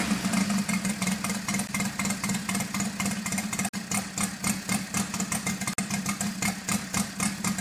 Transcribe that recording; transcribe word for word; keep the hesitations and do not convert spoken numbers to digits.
(no speech)